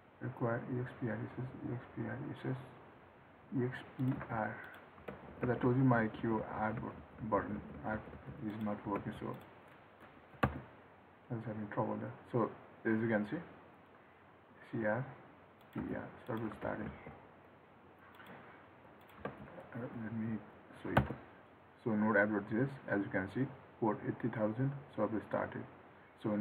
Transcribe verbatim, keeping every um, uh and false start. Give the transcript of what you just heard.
require exp aliases, exp aliases, expr. As I told you, my Q add button add is not working, so I was having trouble there. So as you can see, cr pr service starting. Uh, let me show you. So node add.js, as you can see, port eighty thousand, service started.